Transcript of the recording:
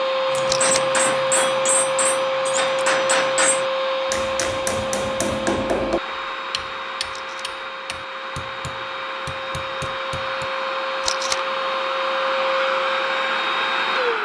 (no speech)